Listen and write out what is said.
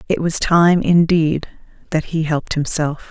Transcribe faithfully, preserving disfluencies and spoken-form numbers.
It was time indeed that he helped himself.